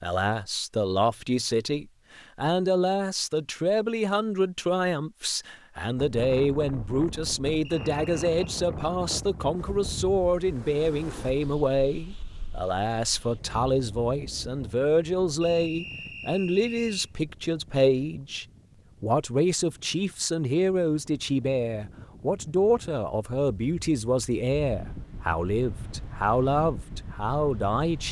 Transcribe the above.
Alas, the lofty city, and alas, the trebly 100 triumphs, and the day when Brutus made the dagger's edge surpass the conqueror's sword in bearing fame away. Alas for Tully's voice, and Virgil's lay, and Livy's pictured page. What race of chiefs and heroes did she bear? What daughter of her beauties was the heir? How lived, how loved, how died she?